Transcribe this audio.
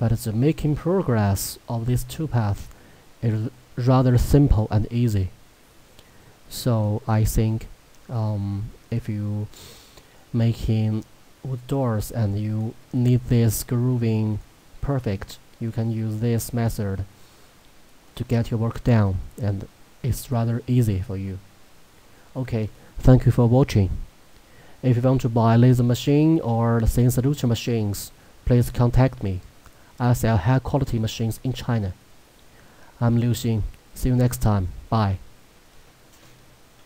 but the making progress of these two paths is rather simple and easy. So I think if you making wood doors and you need this grooving perfect, you can use this method to get your work done, and it's rather easy for you. Okay, thank you for watching. If you want to buy laser machine or the thin solution machines, please contact me. I sell high quality machines in China. I'm Liu Xin. See you next time. Bye.